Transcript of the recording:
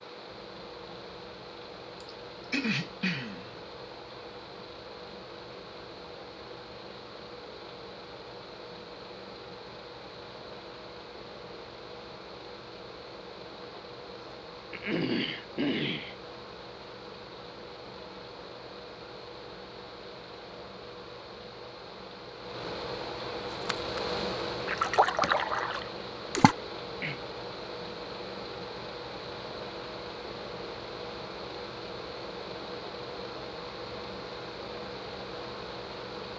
(no speech)